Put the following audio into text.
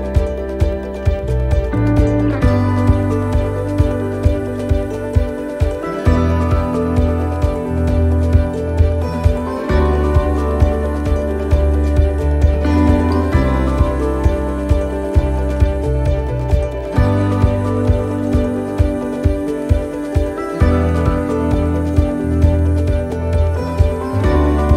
(no speech)